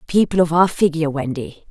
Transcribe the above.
People of our figure, Wendy.